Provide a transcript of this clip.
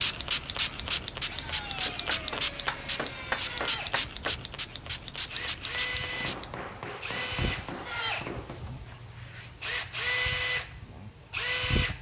(no speech)